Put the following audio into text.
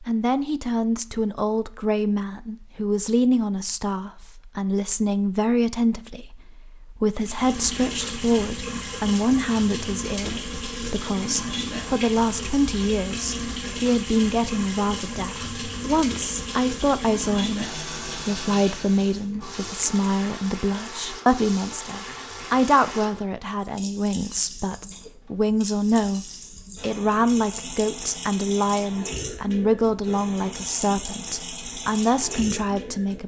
And then he turned to an old grey man who was leaning on a staff and listening very attentively, with his head stretched forward and one hand at his ear, because for the last 20 years he had been getting rather deaf. "Once I thought I saw him," replied the maiden with a smile and a blush. "Lovely monster. I doubt whether it had any wings, but wings or no, it ran like a goat and a lion and wriggled along like a serpent, and thus contrived to make a